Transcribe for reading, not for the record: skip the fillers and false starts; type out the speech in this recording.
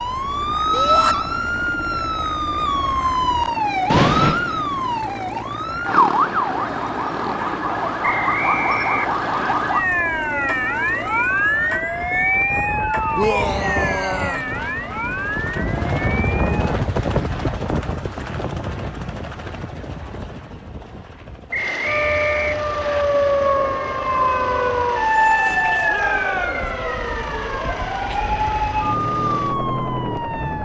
(no speech)